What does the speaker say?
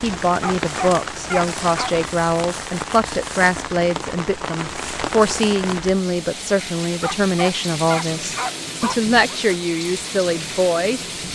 He'd bought me the books, young Crossjay growled, and plucked at grass blades and bit them, foreseeing dimly but certainly the termination of all this. To lecture you, you silly boy.